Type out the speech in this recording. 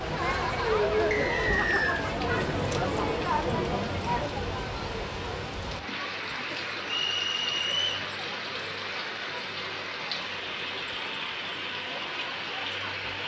(no speech)